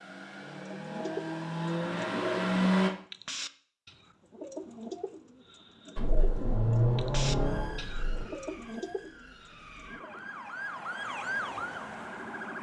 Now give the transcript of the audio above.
(no speech)